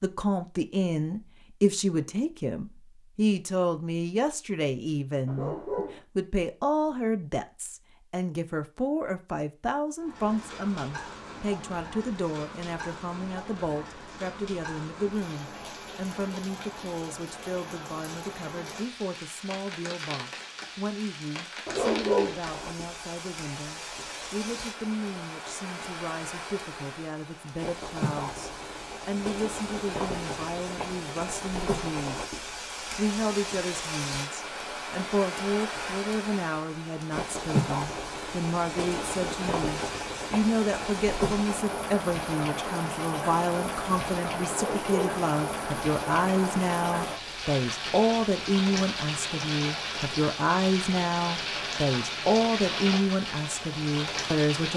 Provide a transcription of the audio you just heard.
the Comte d'Inn if she would take him. He told me yesterday even, would pay all her debts and give her 4,000 or 5,000 francs a month. Peg trotted to the door, and after fumbling out the bolt, crept to the other end of the room, and from beneath the coals which filled the bottom of the cupboard drew forth a small deal box. One evening, seated on the balcony outside the window, we looked at the moon which seemed to rise with difficulty out of its bed of clouds, and we listened to the wind violently rustling the trees. We held each other's hands, and for a whole quarter of an hour we had not spoken. Then Marguerite said to me, "You know that forgetfulness of everything which comes from a violent, confident, reciprocated love. Of your eyes now, that is all that anyone asks of you. Of your eyes now, that is all that anyone asks of you. Others which